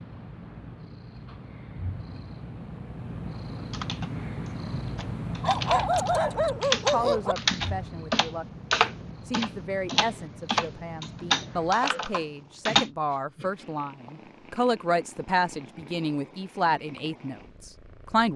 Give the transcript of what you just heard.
Follows up confession with reluctance. Seems the very essence of Chopin's being. The last page, second bar, first line. Kullak writes the passage beginning with E flat in eighth notes. Klein